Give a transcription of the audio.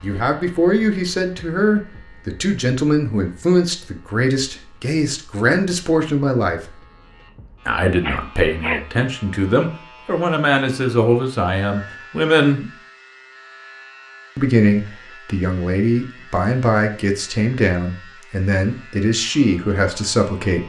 "You have before you," he said to her, "the two gentlemen who influenced the greatest, gayest, grandest portion of my life." I did not pay any attention to them, for when a man is as old as I am, women... Beginning, the young lady by and by gets tamed down, and then it is she who has to supplicate.